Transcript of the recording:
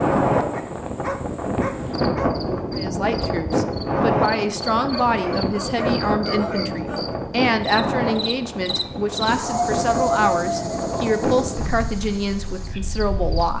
his light troops, but by a strong body of his heavy armed infantry, and after an engagement which lasted for several hours, he repulsed the Carthaginians with considerable loss.